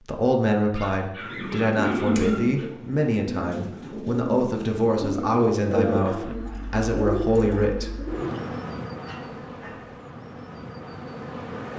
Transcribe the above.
The old man replied, "Did I not forbid thee? Many a time, when the oath of divorce was always in thy mouth, as it were Holy Writ."